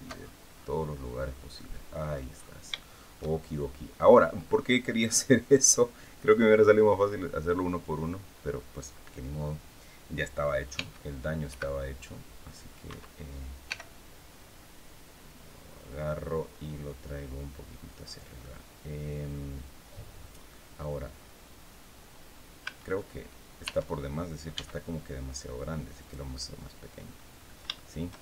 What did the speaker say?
de todos los lugares posibles. Ahí estás. Okidoki. Ahora, ¿por qué quería hacer eso? Creo que me hubiera salido más fácil hacerlo uno por uno, pero pues que ni modo, ya estaba hecho, el daño estaba hecho, así que agarro y lo traigo un poquitito hacia arriba. Ahora, creo que está por demás decir que está como que demasiado grande, así que lo vamos a hacer más pequeño, ¿sí?